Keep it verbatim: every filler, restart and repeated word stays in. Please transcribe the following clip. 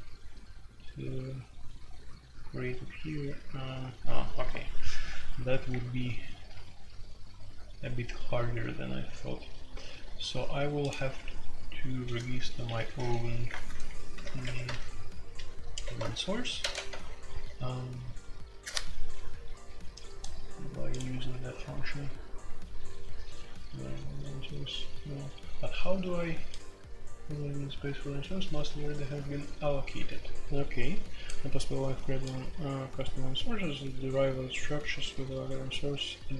to create it here. Uh, oh, okay. That would be a bit harder than I thought. So I will have to register my own um, command source um, by using that function. No. But how do I in space for instance must already have been allocated? Okay. The possible life creating uh, custom sources and derive instructions with other source